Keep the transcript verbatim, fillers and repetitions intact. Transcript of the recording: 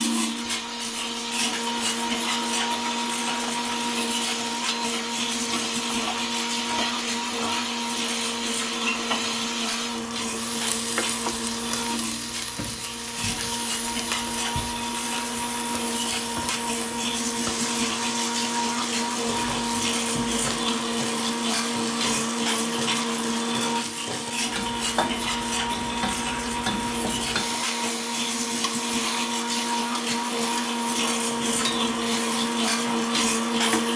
(no speech)